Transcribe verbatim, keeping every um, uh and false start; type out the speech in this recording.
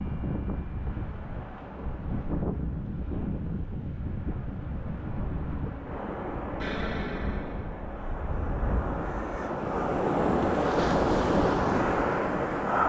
(no speech)